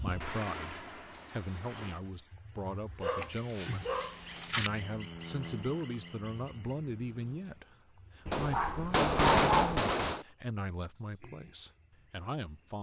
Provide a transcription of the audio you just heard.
my pride. Heaven help me, I was brought up like a gentleman, and I have sensibilities that are not blunted even yet. My pride, and I left my place, and I am fine.